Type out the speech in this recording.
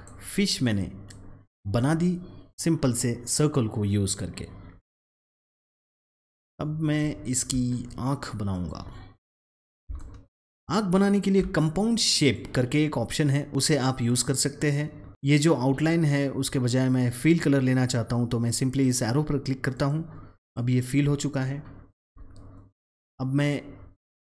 Fish मैंने बना दी simple से सर्कल को यूज़ करके। अब मैं इसकी आँख बनाऊंगा। आँख बनाने के लिए कंपाउंड शेप करके एक ऑप्शन है, उसे आप यूज़ कर सकते हैं। ये जो आउटलाइन है उसके बजाय मैं फील कलर लेना चाहता हूँ, तो मैं सिंपली इस एरो पर क्लिक करता हूँ। अब ये फील हो चुका है। अब मैं